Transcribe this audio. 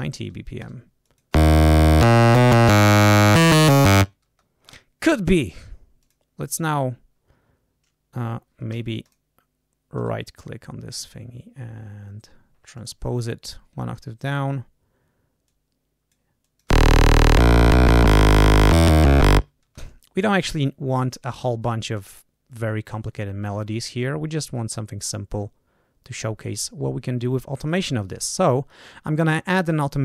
90 BPM. Could be. Let's now maybe right click on this thingy and transpose it 1 octave down. We don't actually want a whole bunch of very complicated melodies here. We just want something simple to showcase what we can do with automation of this. So I'm going to add an automation